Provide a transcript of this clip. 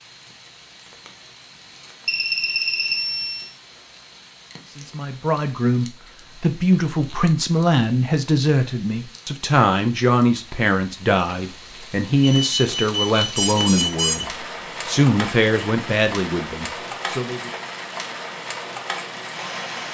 Since my bridegroom, the beautiful Prince Milan, has deserted me. Of time, Johnny's parents died, and he and his sister were left alone in the world. Soon affairs went badly with them, so they